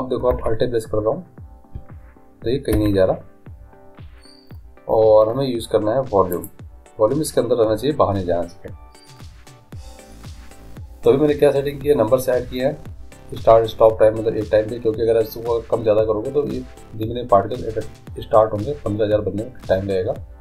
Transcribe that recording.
अब देखो आप अल्टर प्रेस कर रहा हूँ तो ये कहीं नहीं जा रहा। और हमें यूज़ करना है वॉल्यूम। वॉल्यूम इसके अंदर रहना चाहिए, बाहर नहीं जाना चाहिए। तो अभी मैंने क्या सेटिंग किया, नंबर से ऐड किया है स्टार्ट स्टॉप टाइम, मतलब एक टाइम पे, क्योंकि अगर इसको कम ज़्यादा करोगे तो ये धीमे धीमे पार्टिकल स्टार्ट होंगे, 15,000 बनने में टाइम लगेगा।